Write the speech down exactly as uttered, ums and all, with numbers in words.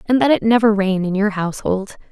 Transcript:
and that it never rained in your household.